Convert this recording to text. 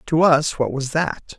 To us, what was that?